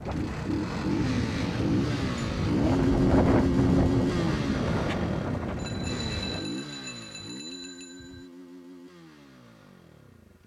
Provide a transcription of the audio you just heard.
(no speech)